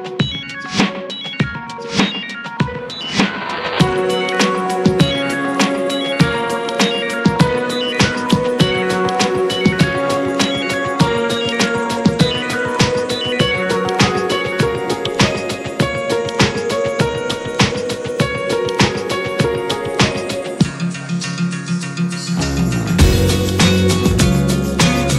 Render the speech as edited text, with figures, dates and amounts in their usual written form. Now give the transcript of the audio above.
(no speech)